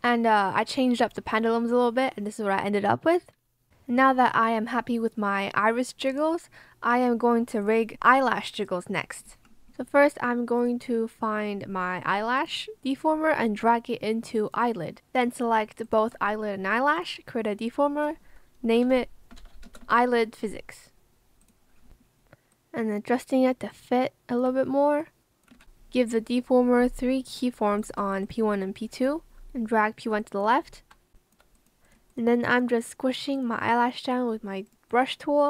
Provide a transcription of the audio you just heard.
And I changed up the pendulums a little bit, and this is what I ended up with. Now that I am happy with my iris jiggles, I am going to rig eyelash jiggles next. So first I'm going to find my eyelash deformer and drag it into eyelid. Then select both eyelid and eyelash, create a deformer, name it eyelid physics. And adjusting it to fit a little bit more. Give the deformer 3 keyforms on P1 and P2 and drag P1 to the left. And then I'm just squishing my eyelash down with my brush tool